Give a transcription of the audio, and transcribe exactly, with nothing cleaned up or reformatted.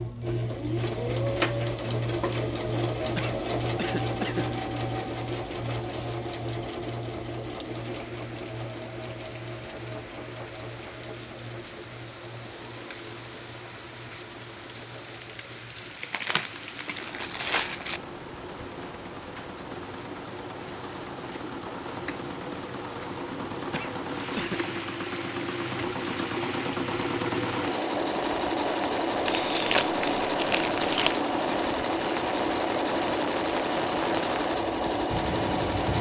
(no speech)